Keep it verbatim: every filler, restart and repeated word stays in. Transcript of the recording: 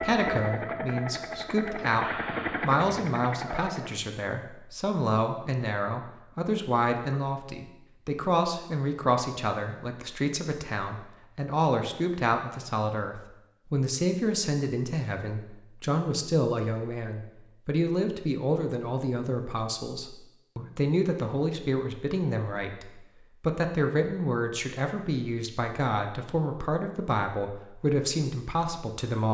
Cadaqués means scooped out. Miles and miles of passages are there, some low and narrow, others wide and lofty. They cross and recross each other like the streets of a town, and all are scooped out of the solid earth. When the Saviour ascended into heaven, John was still a young man, but he lived to be older than all the other apostles. They knew that the Holy Spirit was bidding them write, but that their written words should ever be used by God to form a part of the Bible would have seemed impossible to them all.